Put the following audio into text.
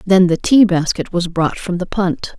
Then the tea basket was brought from the punt.